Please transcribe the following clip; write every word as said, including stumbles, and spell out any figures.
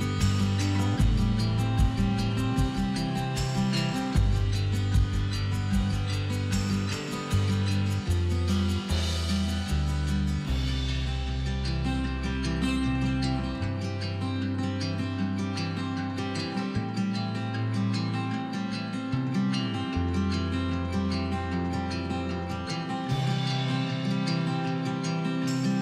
(no speech)